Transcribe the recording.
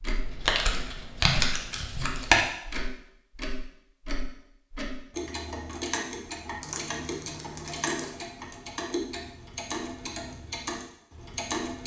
(no speech)